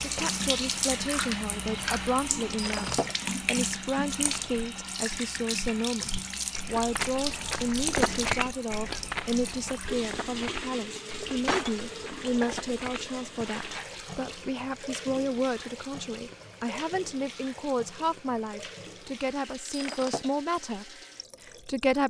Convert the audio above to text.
The capture of his flirtation, however, abruptly enough, and he sprang to his feet as he saw Sonoma, while George immediately darted off and it disappeared from the palace. Maybe we must take our chance for that, but we have his royal word to the contrary. I haven't lived in courts half my life to get up a scene for a small matter. To get up